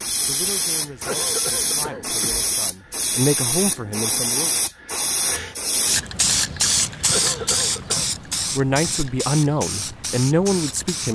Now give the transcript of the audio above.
The widow Jane resolved to acquire her little son and make a home for him in some woods, where nights would be unknown and no one would speak to him